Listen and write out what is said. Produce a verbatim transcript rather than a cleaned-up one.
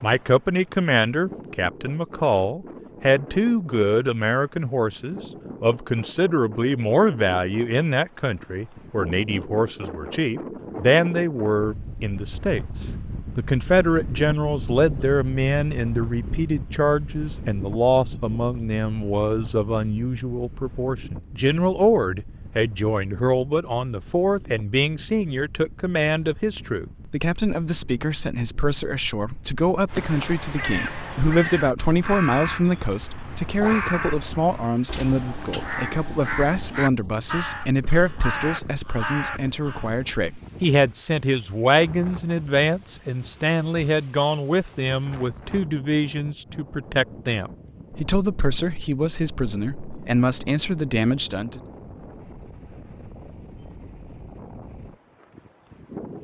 My company commander, Captain McCall, had two good American horses of considerably more value in that country, where native horses were cheap, than they were in the States. The Confederate generals led their men in the repeated charges, and the loss among them was of unusual proportion. General Ord had joined Hurlbut on the fourth, and being senior, took command of his troop. The captain of the Speaker sent his purser ashore to go up the country to the king, who lived about twenty-four miles from the coast, to carry a couple of small arms inlaid with gold, a couple of brass blunderbusses, and a pair of pistols as presents, and to require trade. He had sent his wagons in advance, and Stanley had gone with them with two divisions to protect them. He told the purser he was his prisoner, and must answer the damage done to